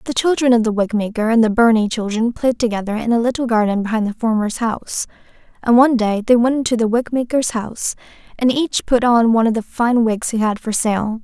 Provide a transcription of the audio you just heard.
The children of the wigmaker and the Burney children played together in a little garden behind the former's house. And one day they went into the wigmaker's house, and each put on one of the fine wigs he had for sale.